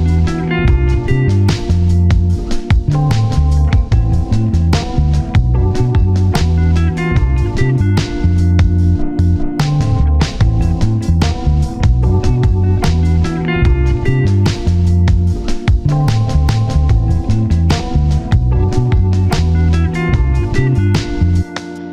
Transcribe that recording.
(no speech)